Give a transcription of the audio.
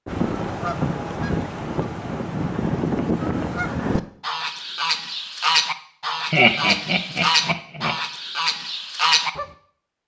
(no speech)